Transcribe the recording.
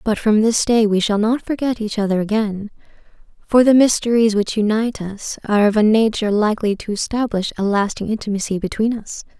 But from this day we shall not forget each other again, for the mysteries which unite us are of a nature likely to establish a lasting intimacy between us.